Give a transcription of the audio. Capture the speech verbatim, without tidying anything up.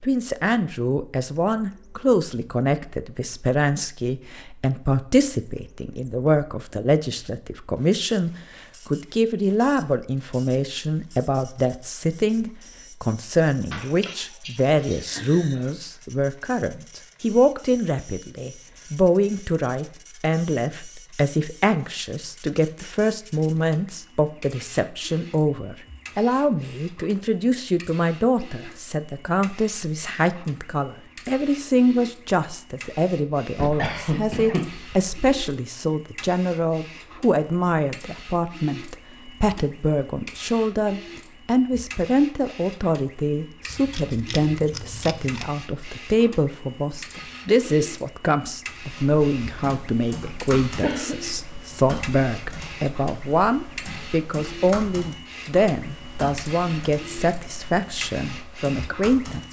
Prince Andrew, as one closely connected with Speransky and participating in the work of the Legislative Commission, could give reliable information about that sitting, concerning which various rumors were current. He walked in rapidly, bowing to right and left as if anxious to get the first moments of the reception over. "Allow me to introduce you to my daughter," said the Countess with heightened color. Everything was just as everybody always has it, especially so the general, who admired the apartment, patted Berg on the shoulder, and with parental authority superintended the setting out of the table for Boston. "This is what comes of knowing how to make acquaintances," thought Berg. "Above one, because only then does one get satisfaction from acquaintance."